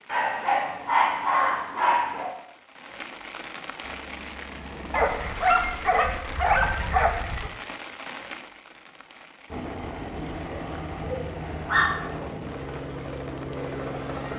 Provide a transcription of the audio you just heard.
(no speech)